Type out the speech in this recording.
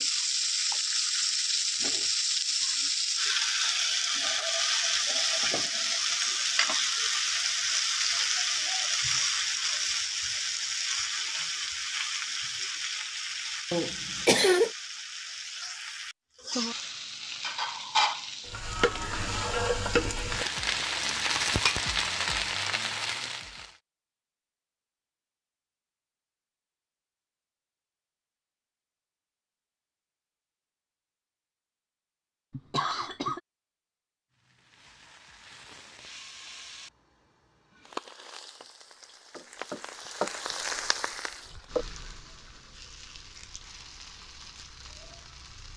(no speech)